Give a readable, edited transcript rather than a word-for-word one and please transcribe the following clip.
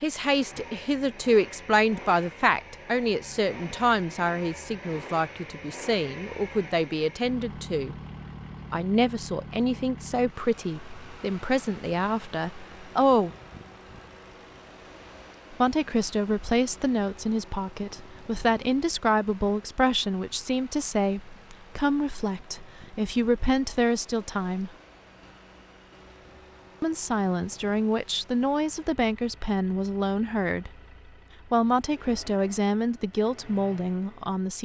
His haste, hitherto explained by the fact only at certain times are his signals likely to be seen, or could they be attended to. I never saw anything so pretty. Then presently after, Monte Cristo replaced the notes in his pocket with that indescribable expression which seemed to say, "Come, reflect. If you repent, there is still time." A moment's silence, during which the noise of the banker's pen was alone heard, while Monte Cristo examined the gilt moulding on the